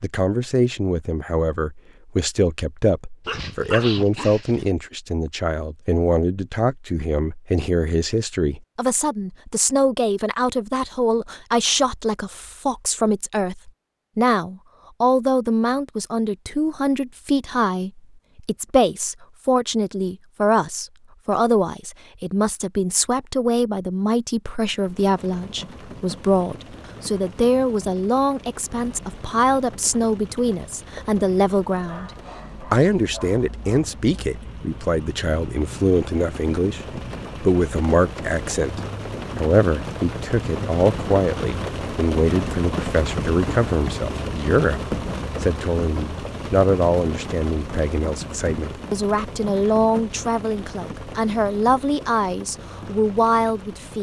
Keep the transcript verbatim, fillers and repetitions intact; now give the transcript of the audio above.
The conversation with him, however, was still kept up, for everyone felt an interest in the child and wanted to talk to him and hear his history. Of a sudden, the snow gave, and out of that hole I shot like a fox from its earth. Now, although the mount was under two hundred feet high, its base, fortunately for us, for otherwise it must have been swept away by the mighty pressure of the avalanche, was broad, so that there was a long expanse of piled-up snow between us and the level ground. "I understand it and speak it," replied the child in fluent enough English, but with a marked accent. However, he took it all quietly and waited for the professor to recover himself. "Europe," said Ptolemy, not at all understanding Paganel's excitement. Was wrapped in a long traveling cloak, and her lovely eyes were wild with fear.